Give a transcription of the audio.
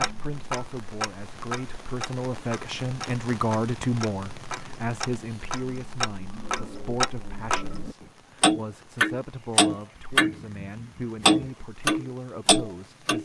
Prince also bore as great personal affection and regard to Moore, as his imperious mind, the sport of passions, was susceptible of towards a man who in any particular opposed his